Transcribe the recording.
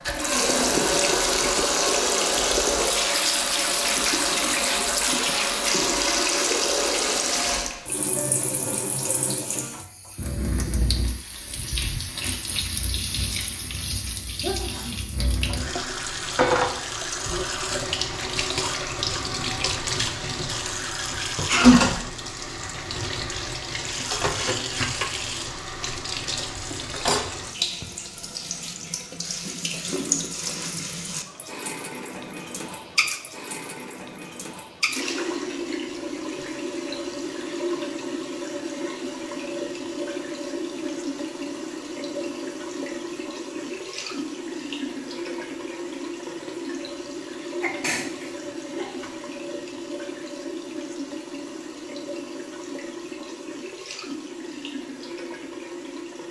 (no speech)